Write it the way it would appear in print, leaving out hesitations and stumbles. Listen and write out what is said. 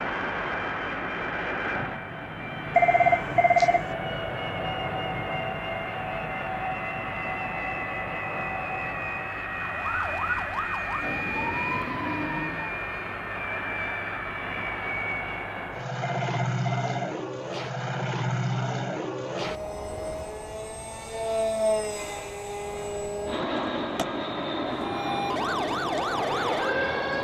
(no speech)